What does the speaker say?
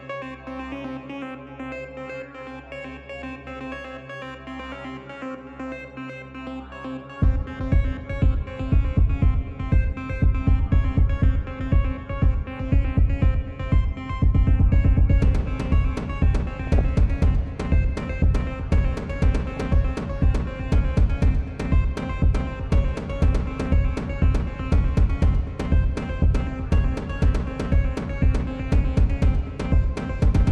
(no speech)